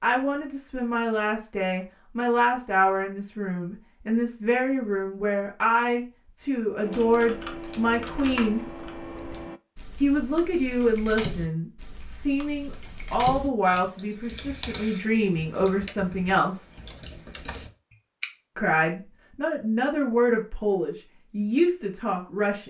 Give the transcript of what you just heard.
I wanted to spend my last day, my last hour in this room, in this very room where I, too, adored my Queen." He would look at you and listen, seeming all the while to be persistently dreaming over something else. Cried, "Not another word of Polish. You used to talk Russian."